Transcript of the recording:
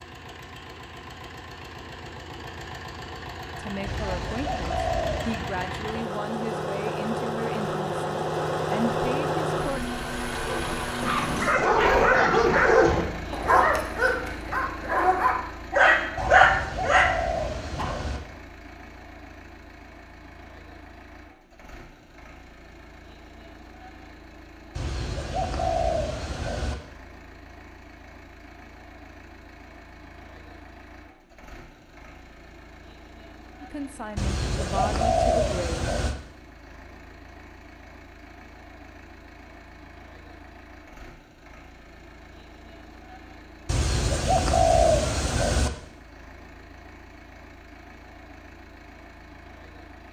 To make her acquaintance, he gradually won his way into her intimacy and paid his court. Consignment of the body to the grave.